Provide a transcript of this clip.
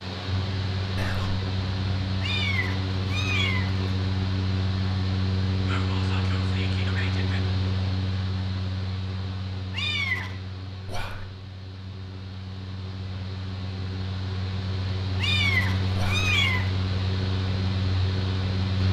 (no speech)